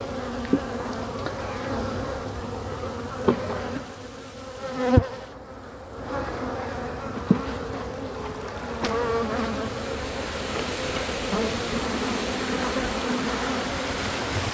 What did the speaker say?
(no speech)